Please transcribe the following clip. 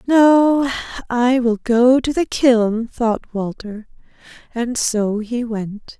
"No, I will go to the kiln," thought Walter, and so he went.